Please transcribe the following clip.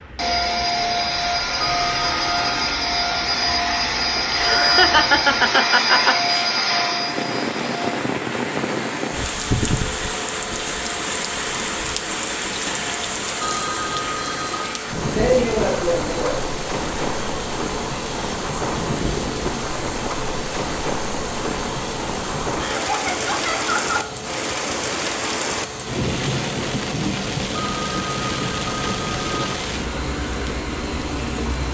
(no speech)